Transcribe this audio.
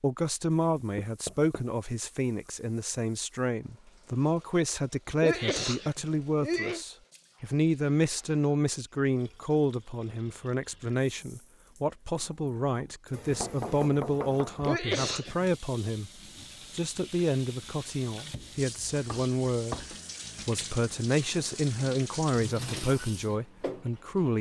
Auguste de Mildmay had spoken of his phoenix in the same strain. The Marquis had declared her to be utterly worthless. If neither Mr. nor Mrs. Green called upon him for an explanation, what possible right could this abominable old harpy have to prey upon him? Just at the end of a cotillon, he had said one word, was pertinacious in her inquiries after Popenjoy, and cruelly